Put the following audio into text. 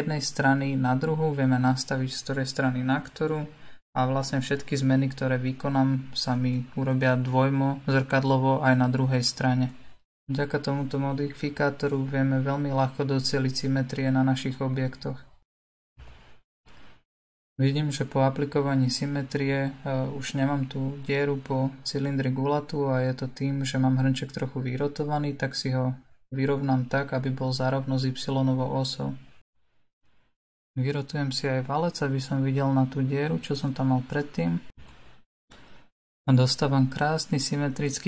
jednej strany na druhú, vieme nastaviť z ktorej strany na ktorú a vlastne všetky zmeny, ktoré vykonám, sa mi urobia dvojmo, zrkadlovo aj na druhej strane. Vďaka tomuto modifikátoru vieme veľmi ľahko docieliť symetrie na našich objektoch. Vidím, že po aplikovaní symetrie už nemám tú dieru po cylindri gulatu a je to tým, že mám hrnček trochu vyrotovaný, tak si ho vyrovnám tak, aby bol zárovno s y-ovou osou. Vyrotujem si aj valec, aby som videl na tú dieru, čo som tam mal predtým. A dostávam krásny symetrický